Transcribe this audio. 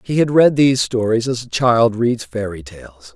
He had read these stories as a child reads fairy tales.